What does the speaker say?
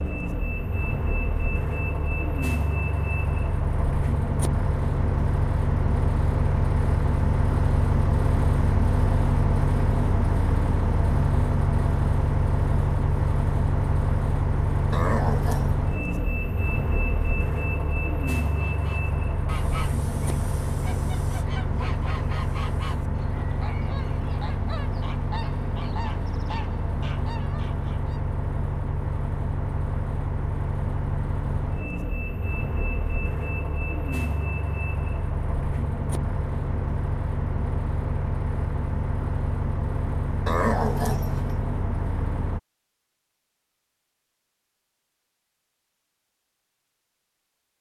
(no speech)